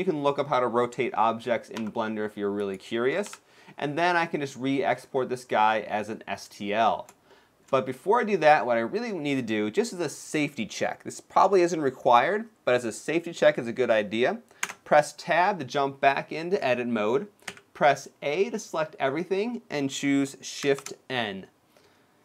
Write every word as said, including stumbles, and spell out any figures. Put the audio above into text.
You can look up how to rotate objects in Blender if you're really curious. And then I can just re-export this guy as an S T L. But before I do that, what I really need to do, just as a safety check, this probably isn't required, but as a safety check is a good idea. Press Tab to jump back into edit mode. Press A to select everything and choose Shift N.